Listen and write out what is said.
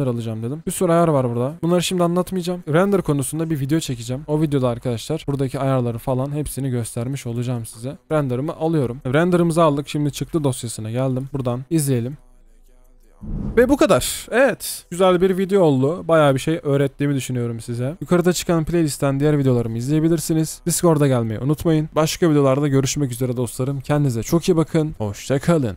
alacağım dedim. Bir sürü ayar var burada. Bunları şimdi anlatmayacağım. Render konusunda bir video çekeceğim. O videoda arkadaşlar buradaki ayarları falan hepsini göstermiş olacağım size. Render'ımı alıyorum. Render'ımızı aldık. Şimdi çıktı dosyasına geldim. Buradan izleyelim. Ve bu kadar. Evet. Güzel bir video oldu. Bayağı bir şey öğrettiğimi düşünüyorum size. Yukarıda çıkan playlistten diğer videolarımı izleyebilirsiniz. Discord'a gelmeyi unutmayın. Başka videolarda görüşmek üzere dostlarım. Kendinize çok iyi bakın. Hoşça kalın.